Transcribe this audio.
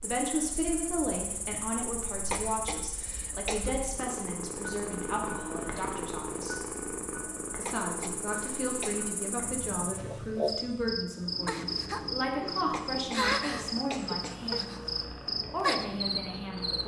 The bench was fitted with a lathe, and on it were parts of watches, like the dead specimens preserved in alcohol at a doctor's office. Besides, you've got to feel free to give up the job if it proves too burdensome for you. Like a cloth brushing my face more than like a hammer. Or it may have been a hammer.